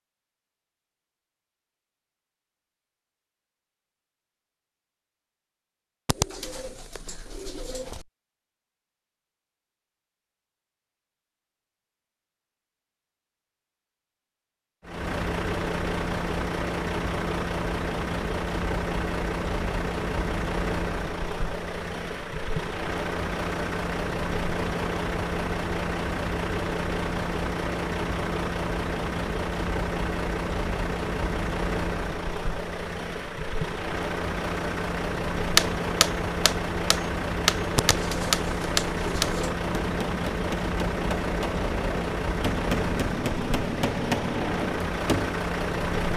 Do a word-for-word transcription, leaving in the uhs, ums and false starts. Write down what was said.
(no speech)